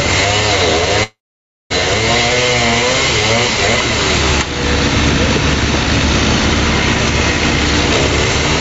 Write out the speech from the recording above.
(no speech)